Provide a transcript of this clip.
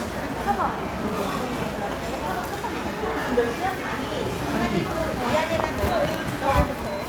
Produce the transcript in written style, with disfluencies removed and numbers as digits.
(no speech)